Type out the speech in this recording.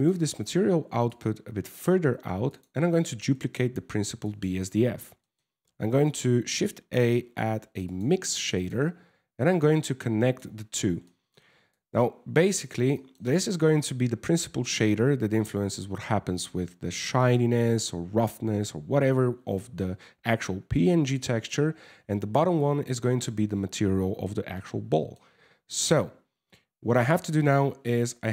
move this material output a bit further out, and I'm going to duplicate the principled BSDF. I'm going to Shift A, add a mix shader, and I'm going to connect the two. Now, basically, this is going to be the principled shader that influences what happens with the shininess or roughness or whatever of the actual PNG texture, and the bottom one is going to be the material of the actual ball. So, what I have to do now is I